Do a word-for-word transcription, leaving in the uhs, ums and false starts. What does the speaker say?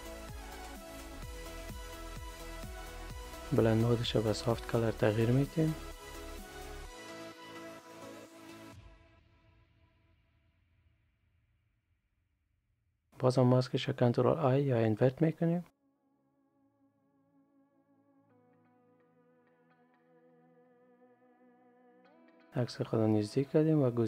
بلند مودش به سافت کلر تغییر میتیم. بازم ماسکش کنترل آی یا اینورت میکنیم. عکس خود نزدیک کردیم و